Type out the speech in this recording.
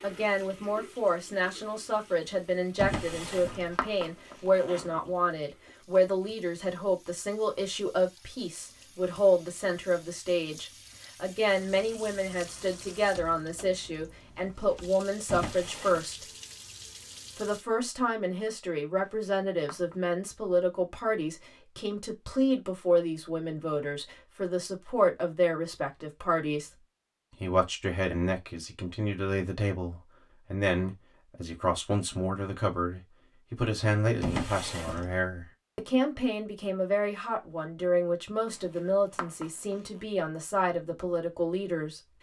Again, with more force, national suffrage had been injected into a campaign where it was not wanted, where the leaders had hoped the single issue of peace would hold the center of the stage. Again, many women had stood together on this issue and put woman suffrage first. For the first time in history, representatives of men's political parties came to plead before these women voters for the support of their respective parties. He watched her head and neck as he continued to lay the table, and then, as he crossed once more to the cupboard, he put his hand lightly passing on her hair. The campaign became a very hot one, during which most of the militancy seemed to be on the side of the political leaders.